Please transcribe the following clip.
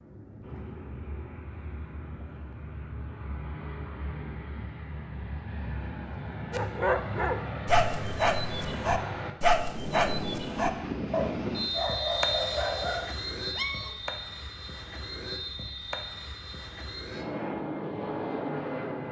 (no speech)